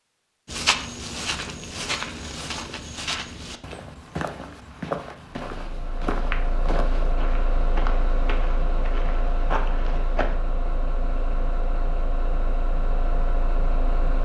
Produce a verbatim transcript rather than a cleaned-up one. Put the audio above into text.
(no speech)